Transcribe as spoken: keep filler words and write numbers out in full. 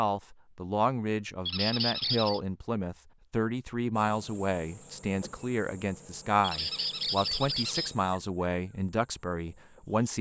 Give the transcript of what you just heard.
south, the long ridge of Manomet Hill in Plymouth, thirty-three miles away, stands clear against the sky, while twenty-six miles away in Duxbury, one sees